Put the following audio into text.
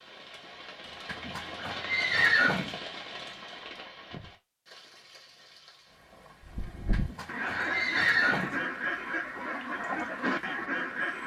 (no speech)